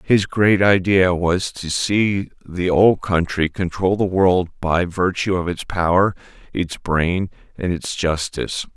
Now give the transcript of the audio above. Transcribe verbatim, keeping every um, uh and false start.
His great idea was to see the old country control the world by virtue of its power, its brain, and its justice.